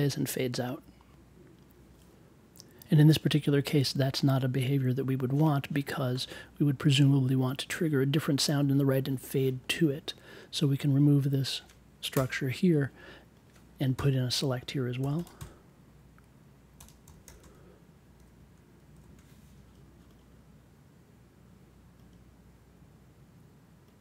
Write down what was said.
and fades out. And in this particular case, that's not a behavior that we would want, because we would presumably want to trigger a different sound in the right and fade to it. So we can remove this structure here and put in a select here as well.